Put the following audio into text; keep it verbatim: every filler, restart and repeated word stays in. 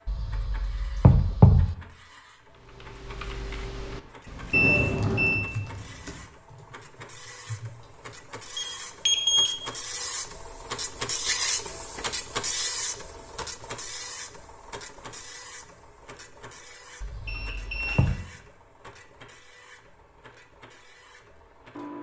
(no speech)